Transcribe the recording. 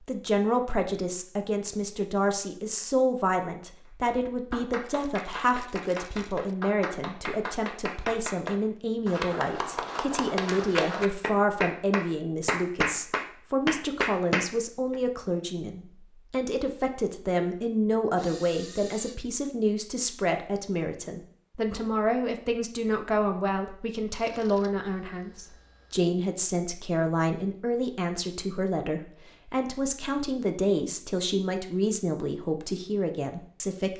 The general prejudice against Mr. Darcy is so violent that it would be the death of half the good people in Meryton to attempt to place him in an amiable light. Kitty and Lydia were far from envying Miss Lucas, for Mr. Collins was only a clergyman, and it affected them in no other way than as a piece of news to spread at Meryton. Then tomorrow, if things do not go on well, we can take the law in our own hands. Jane had sent Caroline an early answer to her letter, and was counting the days till she might reasonably hope to hear again. Pacific